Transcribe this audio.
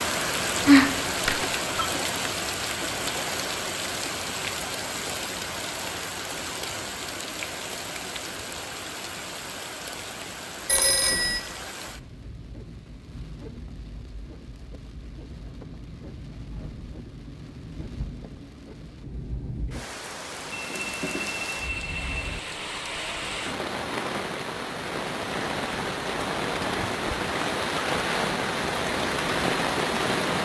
(no speech)